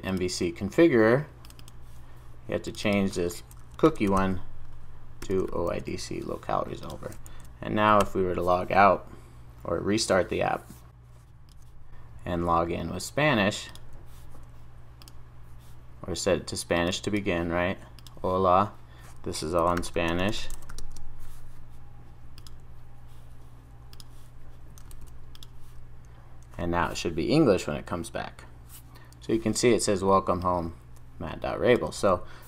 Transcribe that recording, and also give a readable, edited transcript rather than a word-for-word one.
MVC configurer, you have to change this cookie one to OIDC locale resolver. And now if we were to log out or restart the app and log in with Spanish, or set it to Spanish to begin, right? Hola, this is all in Spanish. And now it should be English when it comes back. So you can see it says welcome home Matt.Raible. So